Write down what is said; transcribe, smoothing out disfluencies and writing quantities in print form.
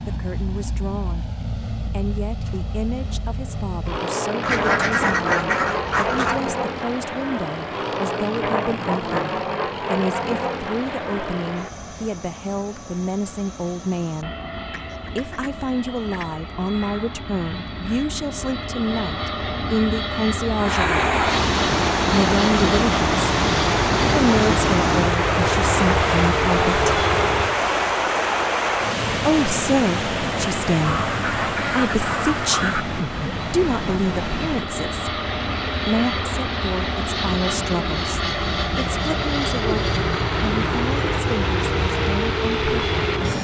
The curtain was drawn, and yet the image of his father was so vivid to his mind that he blessed the closed window as though it had been open, and as if through the opening he had beheld the menacing old man. If I find you alive on my return, you shall sleep tonight in the conciergerie. Madame de Villefranche, her nerves gave way as she sank on the carpet. "Oh, sir," she stammered, "I beseech you, do not believe appearances." Lamp set forth its final struggles. Its flickerings awoke him, and he found his fingers as damp and quick as